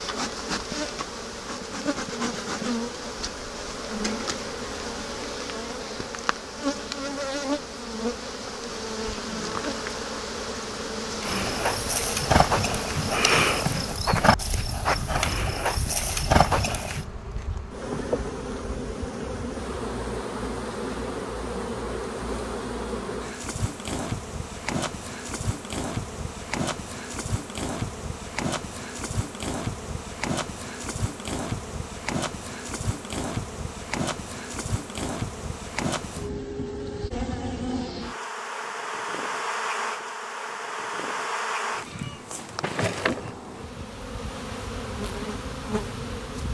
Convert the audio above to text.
(no speech)